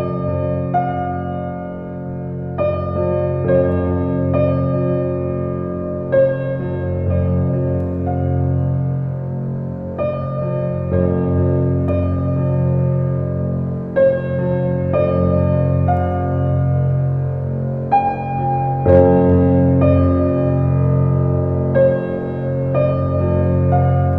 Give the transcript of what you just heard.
(no speech)